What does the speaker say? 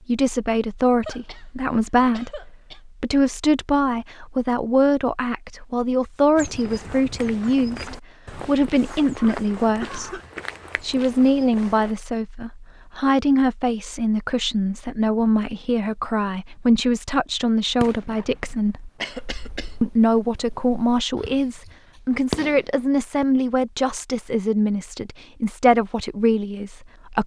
You disobeyed authority. That was bad. But to have stood by without word or act while the authority was brutally used would have been infinitely worse. She was kneeling by the sofa, hiding her face in the cushions that no one might hear her cry, when she was touched on the shoulder by Dixon. Know what a court-martial is, and consider it as an assembly where justice is administered instead of what it really is, a